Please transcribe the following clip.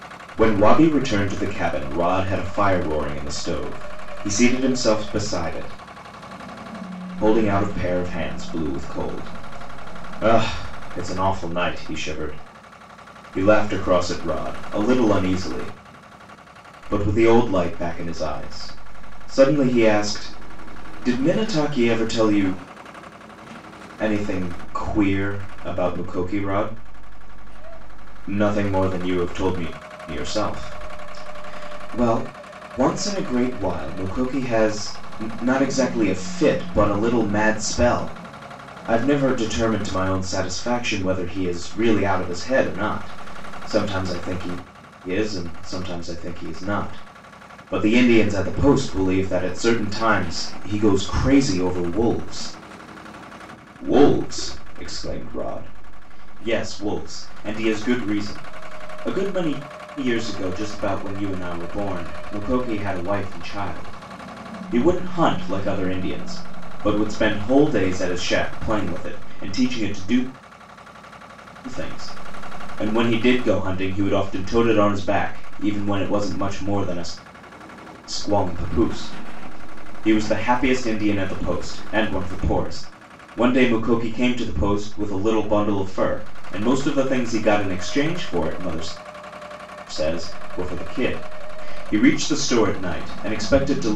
When Wabi returned to the cabin, Rod had a fire roaring in the stove. He seated himself beside it, holding out a pair of hands blue with cold. "Ugh, it's an awful night," he shivered. He laughed across at Rod, a little uneasily, but with the old light back in his eyes. Suddenly he asked, "Did Minotaki ever tell you anything queer about Mukoki, Rod?" "Nothing more than you have told me yourself." "Well, once in a great while, Mukoki has not exactly a fit, but a little mad spell. I've never determined to my own satisfaction whether he is really out of his head or not. Sometimes I think he is, and sometimes I think he is not. But the Indians at the post believe that at certain times he goes crazy over wolves." "Wolves?" exclaimed Rod. "Yes, wolves, and he has good reason. A good many years ago, just about when you and I were born, Mukoki had a wife and child. He wouldn't hunt like other Indians, but would spend whole days at his shack playing with it and teaching it to do things. And when he did go hunting, he would often tote it on his back, even when it wasn't much more than a squalling papoose. He was the happiest Indian at the post, and one of the poorest. One day Mukoki came to the post with a little bundle of fur, and most of the things he got in exchange for it, Mother says, were for the kid. He reached the store at night and expected to